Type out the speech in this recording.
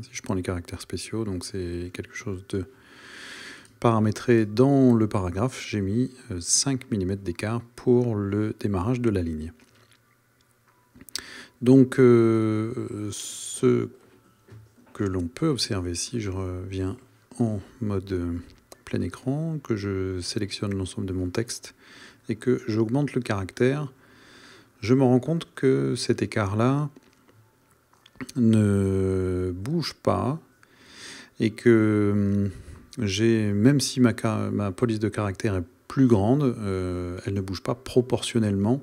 Si je prends les caractères spéciaux, donc c'est quelque chose de paramétré dans le paragraphe, j'ai mis 5 mm d'écart pour le démarrage de la ligne. Donc ce que l'on peut observer, si je reviens en mode plein écran, que je sélectionne l'ensemble de mon texte et que j'augmente le caractère, je me rends compte que cet écart-là ne bouge pas et que même si ma police de caractère est plus grande, elle ne bouge pas proportionnellement